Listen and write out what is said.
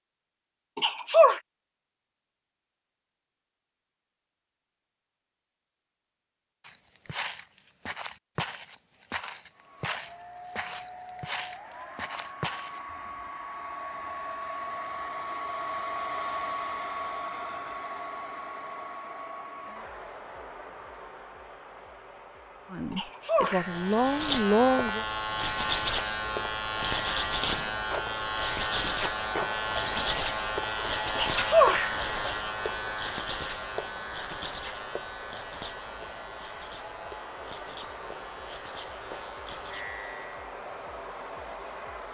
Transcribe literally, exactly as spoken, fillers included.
Phew. It was a long, long...